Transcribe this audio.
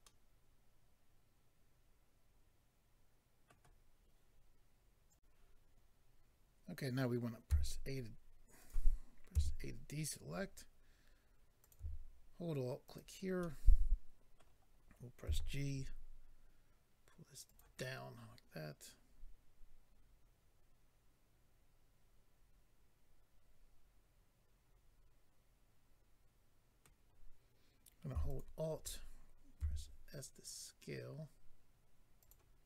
Okay, now we want to press A to deselect. Hold Alt, click here. We'll press G. Pull this down like that. I'm going to hold Alt, press S to scale.